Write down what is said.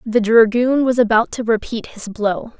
The dragoon was about to repeat his blow